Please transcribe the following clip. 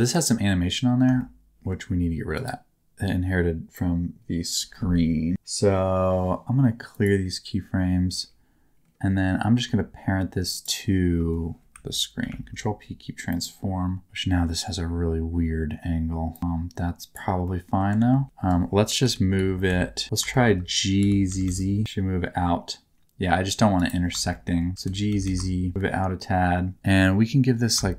This has some animation on there, which we need to get rid of that. That inherited from the screen. So I'm gonna clear these keyframes and then I'm just gonna parent this to the screen. Control P, keep transform, which now this has a really weird angle. That's probably fine now. Let's just move it. Let's try GZZ. Should move it out. Yeah, I just don't want it intersecting. So GZZ, move it out a tad. And we can give this like